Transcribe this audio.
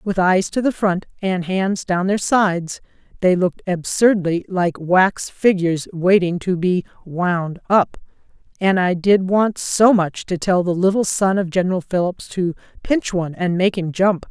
With eyes to the front and hands down their sides, they looked absurdly like wax figures waiting to be wound up. And I did want so much to tell the little son of General Phillips to pinch one and make him jump.